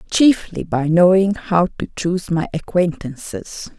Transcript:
chiefly by knowing how to choose my acquaintances.